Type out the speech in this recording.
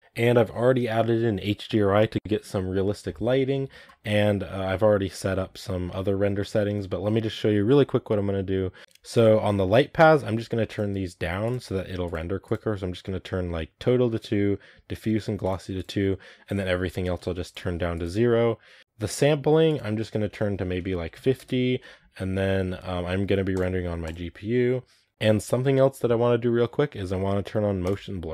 And I've already added in HDRI to get some realistic lighting, and I've already set up some other render settings, but let me just show you really quick what I'm going to do. So on the light paths, I'm just going to turn these down so that it'll render quicker. So I'm just going to turn like total to 2, diffuse and glossy to 2, and then everything else I'll just turn down to 0. The sampling, I'm just going to turn to maybe like 50, and then I'm going to be rendering on my GPU. And something else that I want to do real quick is I want to turn on motion blur.